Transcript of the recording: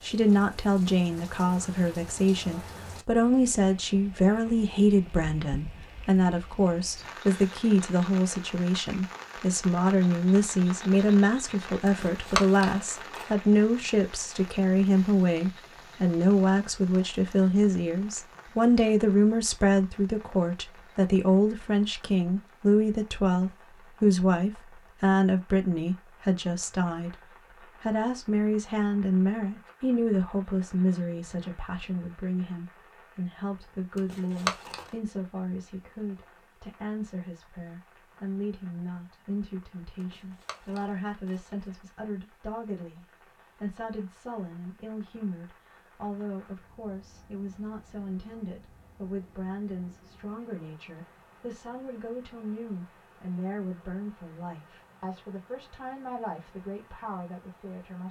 She did not tell Jane the cause of her vexation, but only said she verily hated Brandon, and that, of course, was the key to the whole situation. This modern Ulysses made a masterful effort, but alas, had no ships to carry him away, and no wax with which to fill his ears. One day the rumor spread through the court that the old French king, Louis XII, whose wife, Anne of Brittany, had just died, had asked Mary's hand in marriage. He knew the hopeless misery such a passion would bring him, and helped the good Lord, insofar as he could, to answer his prayer, and lead him not into temptation. The latter half of his sentence was uttered doggedly, and sounded sullen and ill-humored, although, of course, it was not so intended. But with Brandon's stronger nature, the sun would go till noon, and there would burn for life. As for the first time in my life, the great power that the theatre must